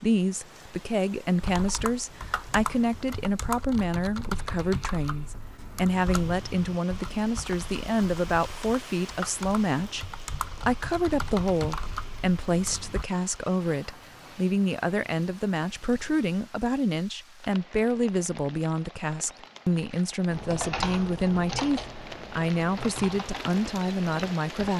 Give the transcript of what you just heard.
These, the keg and canisters, I connected in a proper manner with covered trains, and having let into one of the canisters the end of about 4 feet of slow match, I covered up the hole and placed the cask over it, leaving the other end of the match protruding about 1 inch and barely visible beyond the cask. The instrument thus obtained within my teeth, I now proceeded to untie the knot of my cravat.